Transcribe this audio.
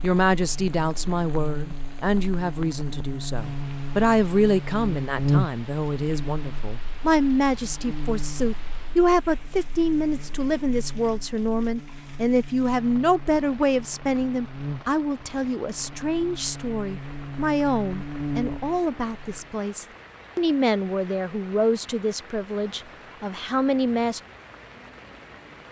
Your Majesty doubts my word, and you have reason to do so. But I have really come in that time, though it is wonderful. My Majesty, forsooth. You have but 15 minutes to live in this world, Sir Norman, and if you have no better way of spending them, I will tell you a strange story, my own, and all about this place. How many men were there who rose to this privilege? Of how many masters